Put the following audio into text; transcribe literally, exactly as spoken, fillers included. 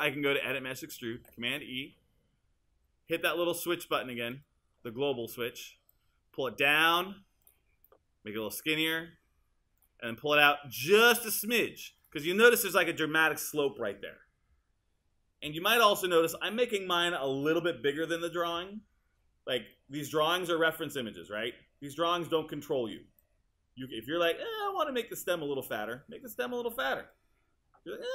I can go to Edit Mesh Extrude, Command E, hit that little switch button again, the global switch, pull it down, make it a little skinnier, and then pull it out just a smidge, because you notice there's like a dramatic slope right there. And you might also notice I'm making mine a little bit bigger than the drawing. Like, these drawings are reference images, right? These drawings don't control you. you if you're like, eh, I want to make the stem a little fatter, make the stem a little fatter. You're like, eh,